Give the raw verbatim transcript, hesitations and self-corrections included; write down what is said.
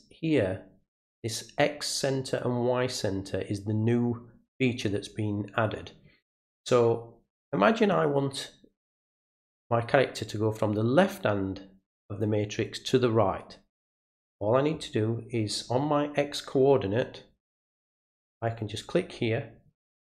here, this X center and Y center is the new feature that's been added. So imagine I want my character to go from the left hand of the matrix to the right. All I need to do is on my X coordinate, I can just click here